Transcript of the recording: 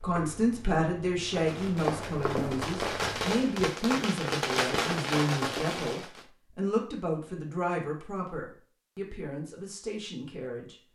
Constance patted their shaggy mouse-colored noses, made the acquaintance of the boy, whose name was Jekyll, and looked about for the driver proper, the appearance of a station carriage.